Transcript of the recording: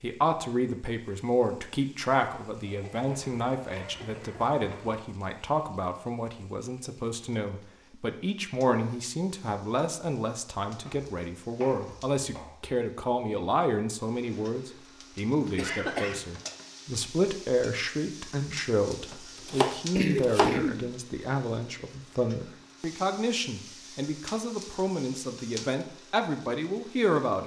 He ought to read the papers more to keep track of the advancing knife edge that divided what he might talk about from what he wasn't supposed to know. But each morning he seemed to have less and less time to get ready for work. Unless you care to call me a liar in so many words. He moved a step closer. The split air shrieked and shrilled, a keen barrier against the avalanche of thunder. Recognition, and because of the prominence of the event, everybody will hear about it.